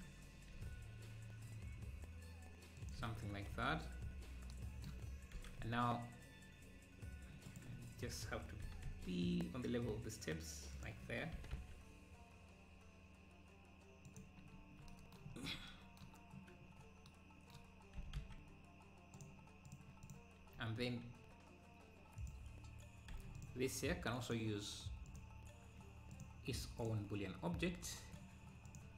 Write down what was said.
Something like that. And now just have to be on the level of the steps, like there. And then this here can also use its own Boolean object.